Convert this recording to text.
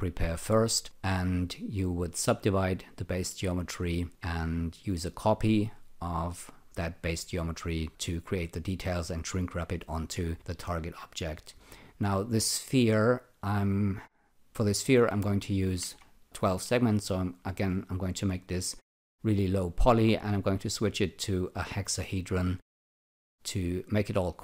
prepare first, and you would subdivide the base geometry and use a copy of that base geometry to create the details and shrink wrap it onto the target object. Now this sphere, for this sphere I'm going to use 12 segments, so I'm going to make this really low poly, and I'm going to switch it to a hexahedron to make it all